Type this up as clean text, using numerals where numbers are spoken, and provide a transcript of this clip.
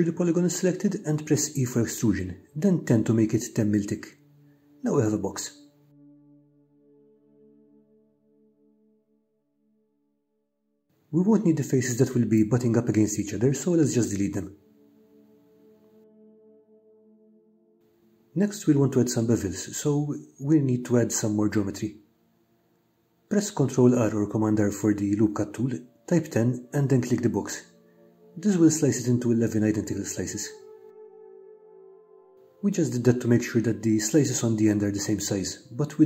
The polygon is selected and press E for extrusion, then tend to make it 10 mil thick. Now we have a box. We won't need the faces that will be butting up against each other, so let's just delete them. Next we'll want to add some bevels, so we'll need to add some more geometry. Press Ctrl R or Command R for the loop cut tool, type 10 and then click the box. This will slice it into 11 identical slices. We just did that to make sure that the slices on the end are the same size, but we